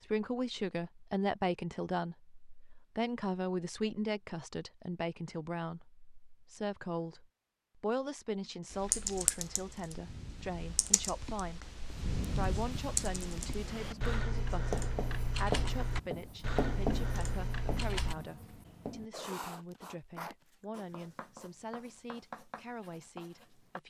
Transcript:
Sprinkle with sugar and let bake until done. Then cover with a sweetened egg custard and bake until brown. Serve cold. Boil the spinach in salted water until tender, drain and chop fine. Fry 1 chopped onion in 2 tablespoonfuls of butter. Add the chopped spinach, a pinch of pepper and curry powder. Put in the stew pan with the dripping, 1 onion, some celery seed, caraway seed, a few